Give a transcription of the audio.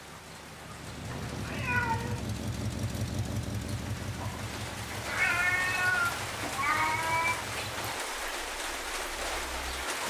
(no speech)